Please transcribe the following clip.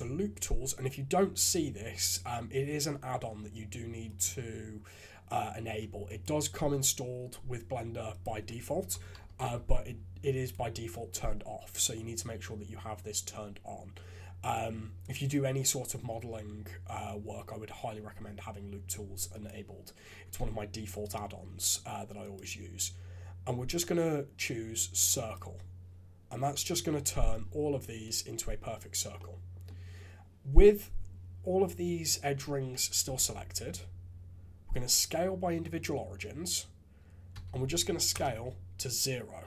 the Loop tools, and if you don't see this, it is an add-on that you do need to enable. It does come installed with Blender by default, but it is by default turned off, so you need to make sure that you have this turned on. If you do any sort of modeling work, I would highly recommend having Loop tools enabled. It's one of my default add-ons that I always use. And we're just going to choose circle, and that's just going to turn all of these into a perfect circle. With all of these edge rings still selected, we're going to scale by individual origins, and we're just going to scale to 0.